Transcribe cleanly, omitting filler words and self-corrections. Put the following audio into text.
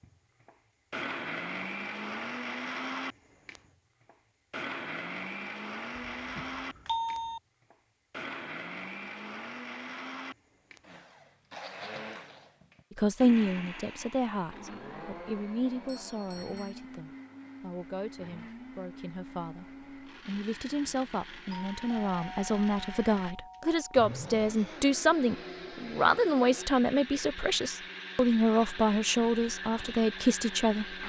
Because they knew in the depths of their hearts what irremediable sorrow awaited them. "I will go to him," broke in her father, and he lifted himself up and leant on her arm as on that of the guide. "Let us go upstairs and do something, rather than waste time that may be so precious," holding her off by her shoulders after they had kissed each other.